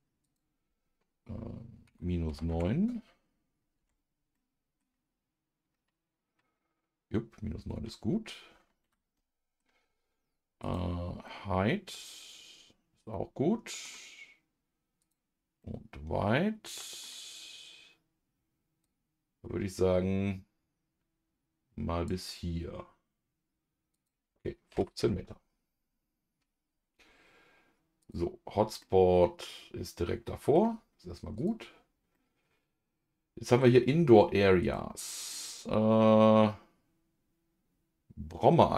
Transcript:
Minus 9. Jupp, minus 9 ist gut. Height ist auch gut. Und weit. Da würde ich sagen, mal bis hier. Okay, 15 Meter. So, Hotspot ist direkt davor. Das ist erstmal gut. Jetzt haben wir hier Indoor Areas. Brommer